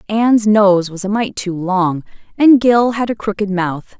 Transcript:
Anne's nose was a mite too long, and Gil had a crooked mouth.